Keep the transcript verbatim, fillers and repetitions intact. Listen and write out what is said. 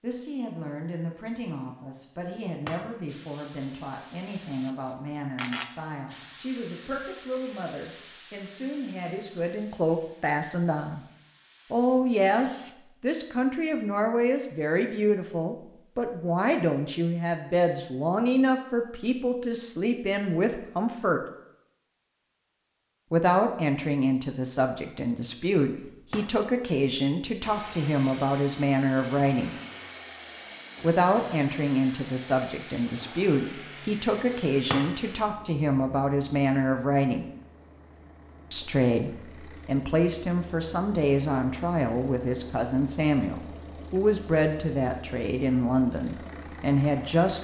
This he had learned in the printing office, but he had never before been taught anything about manner and style. She was a perfect little mother, and soon had his hood and cloak fastened on. "Oh, yes, this country of Norway is very beautiful, but why don't you have beds long enough for people to sleep in with comfort?" Without entering into the subject in dispute, he took occasion to talk to him about his manner of writing. Without entering into the subject in dispute, he took occasion to talk to him about his manner of writing, trade, and placed him for some days on trial with his cousin Samuel, who was bred to that trade in London, and had just